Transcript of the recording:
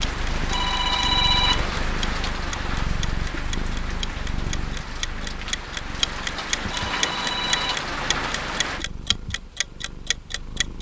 (no speech)